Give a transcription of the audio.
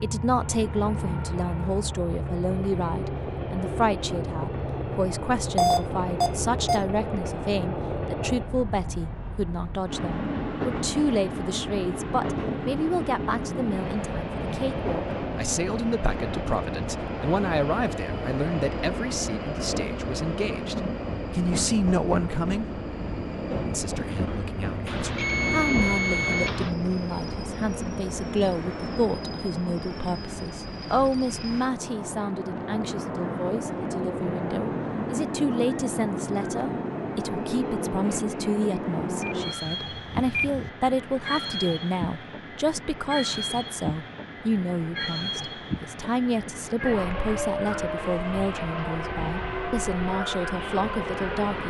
It did not take long for him to learn the whole story of her lonely ride and the fright she had had, for his questions were fired with such directness of aim that truthful Betty could not dodge them. We're too late for the charades, but maybe we'll get back to the mill in time for the cakewalk. I sailed in the packet to Providence, and when I arrived there, I learned that every seat of the stage was engaged. Can you see no one coming? And Sister Anne, looking out, answered. How manly he looked in the moonlight, his handsome face aglow with the thought of his noble purposes. "Oh, Miss Mattie," sounded an anxious little voice at the delivery window. "Is it too late to send this letter?" "It will keep its promises to the utmost," she said, "and I feel that it will have to do it now, just because she said so. You know you promised. There's time yet to slip away and post that letter before the mail train goes by." Alison marshalled her flock of little darkies